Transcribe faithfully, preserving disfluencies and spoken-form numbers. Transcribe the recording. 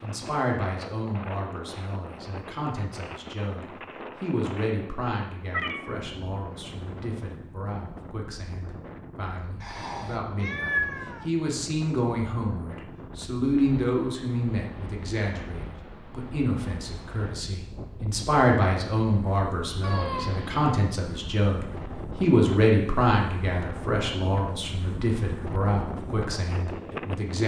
Inspired by his own barbarous melodies and the contents of his jug, he was ready primed to gather fresh laurels from the diffident brow of quicksand. Finally, about midnight, he was seen going homeward, saluting those whom he met with exaggerated but inoffensive courtesy. Inspired by his own barbarous melodies and the contents of his jug, he was ready primed to gather fresh laurels from the diffident brow of quicksand with exaggerated